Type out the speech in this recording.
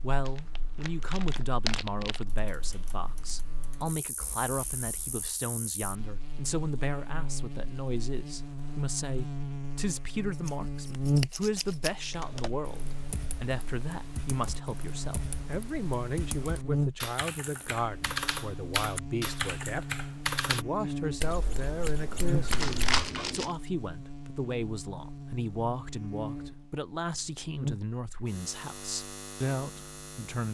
"Well, when you come with Dobbin tomorrow for the bear," said Fox, "I'll make a clatter up in that heap of stones yonder, and so when the bear asks what that noise is, you must say, 'Tis Peter the marksman, who is the best shot in the world,' and after that, you must help yourself." Every morning she went with the child to the garden, where the wild beasts were kept, and washed herself there in a clear stream. So off he went, but the way was long, and he walked and walked, but at last he came to the North Wind's house. Out and turned